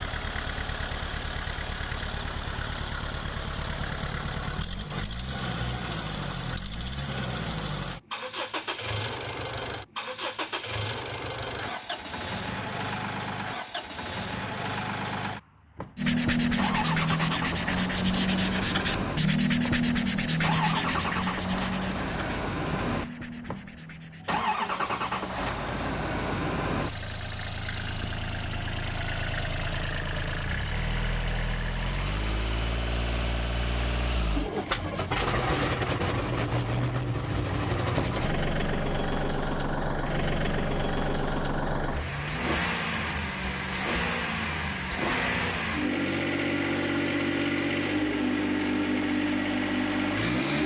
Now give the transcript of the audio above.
(no speech)